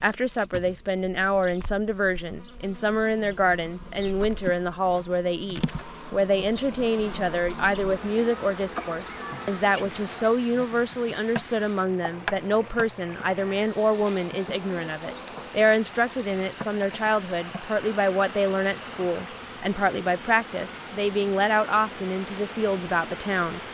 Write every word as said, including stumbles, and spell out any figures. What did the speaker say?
After supper they spend an hour in some diversion, in summer in their gardens, and in winter in the halls where they eat, where they entertain each other either with music or discourse, is that which is so universally understood among them that no person, either man or woman, is ignorant of it. They are instructed in it from their childhood, partly by what they learn at school, and partly by practice, they being let out often into the fields about the town,